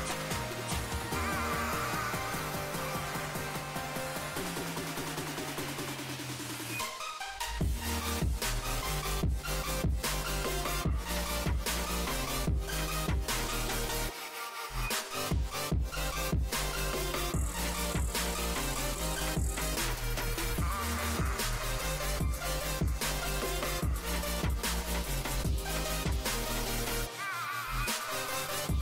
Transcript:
(no speech)